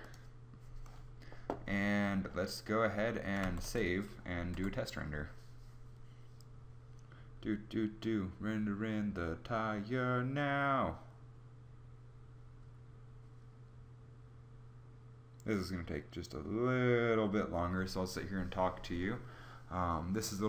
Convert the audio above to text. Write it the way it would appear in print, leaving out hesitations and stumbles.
And let's go ahead and save and do a test render. Render in the tire now. This is going to take just a little bit longer, so I'll sit here and talk to you. This is the